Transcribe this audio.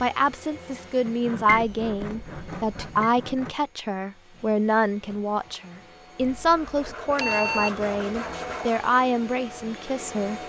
By absence this good means I gain, that I can catch her where none can watch her. In some close corner of my brain, there I embrace and kiss her.